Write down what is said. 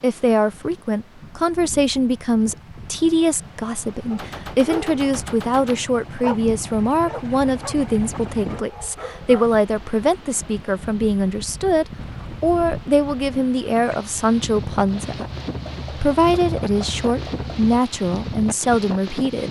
If they are frequent, conversation becomes tedious gossiping. If introduced without a short previous remark, one of two things will take place. They will either prevent the speaker from being understood, or they will give him the air of Sancho Panza, provided it is short, natural, and seldom repeated.